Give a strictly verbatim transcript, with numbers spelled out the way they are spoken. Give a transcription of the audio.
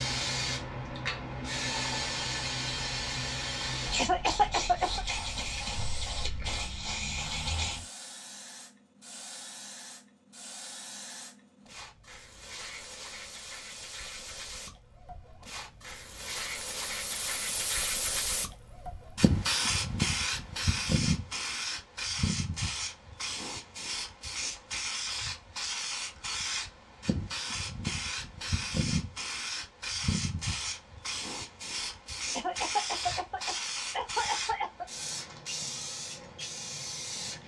(no speech)